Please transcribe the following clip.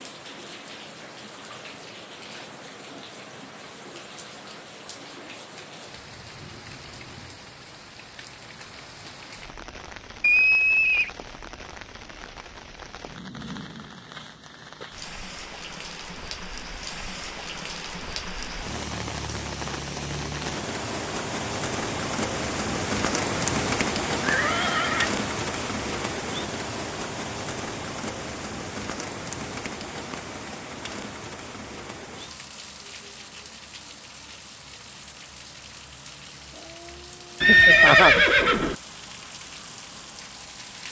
(no speech)